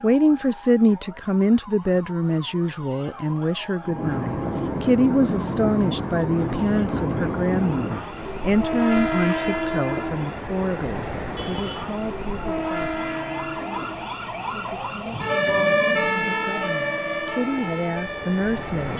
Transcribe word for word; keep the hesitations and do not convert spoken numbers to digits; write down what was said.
Waiting for Sydney to come into the bedroom as usual and wish her good night, Kitty was astonished by the appearance of her grandmother, entering on tiptoe from the corridor with a small paper parcel. Kitty had asked the nursemaid